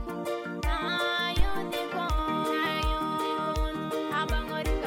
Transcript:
(no speech)